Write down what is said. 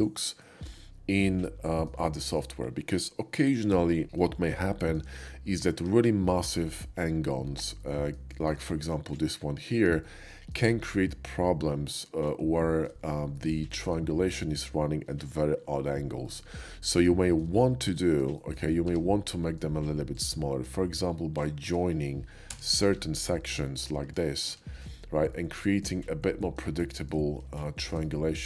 looks in other software, because occasionally what may happen is that really massive n-gons, like for example this one here, can create problems where the triangulation is running at very odd angles. So you may want to do, you may want to make them a little bit smaller, for example by joining certain sections like this, right, and creating a bit more predictable triangulation.